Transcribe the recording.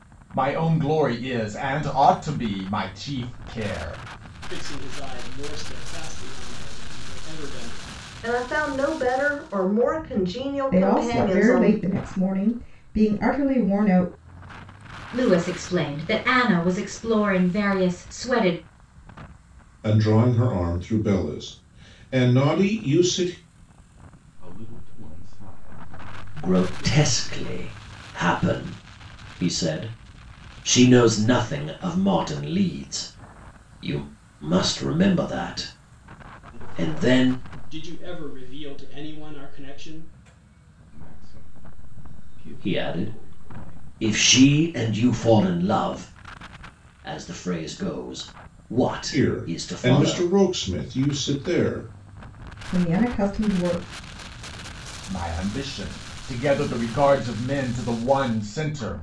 My own glory is, and ought to be, my chief care. Fixing his eye more steadfastly on her than he had ever done. And I found no better or more congenial companions. They all slept very late the next morning, being utterly worn out. Lewis explained that Anna was exploring various sweated... and drawing her arm through Bella's. And Noddy, you sit... a little to one side. Grotesquely happen, he said. She knows nothing of Martin Leeds. You must remember that. And then... Did you ever reveal to anyone our connection? He added. If she and you fall in love, as the phrase goes, what here is to follow? And Mr. Rokesmith, you sit there. In the unaccustomed work. My ambition, to gather the regards of men to the one center,